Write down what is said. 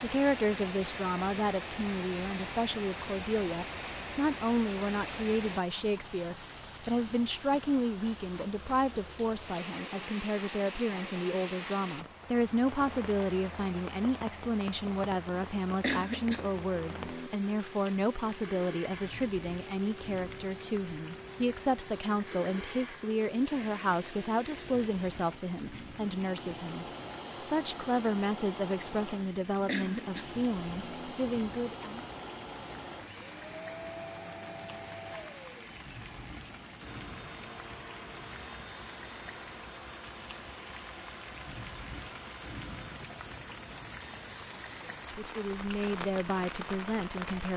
The characters of this drama, that of King Lear and especially of Cordelia, not only were not created by Shakespeare, but have been strikingly weakened and deprived of force by him as compared with their appearance in the older drama. There is no possibility of finding any explanation whatever of Hamlet's actions or words, and therefore no possibility of attributing any character to him. He accepts the counsel and takes Lear into her house without disclosing herself to him, and nurses him. Such clever methods of expressing the development of feeling, giving good which it is made thereby to present in comparison